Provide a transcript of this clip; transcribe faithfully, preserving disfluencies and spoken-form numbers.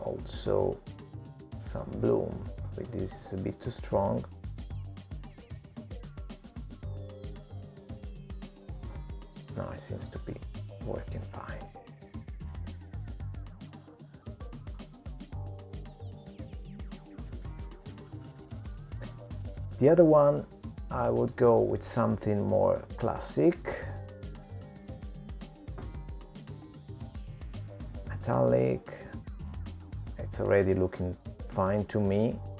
also some bloom, but this is a bit too strong. No, it seems to be working fine. The other one, I would go with something more classic, metallic. It's already looking fine to me.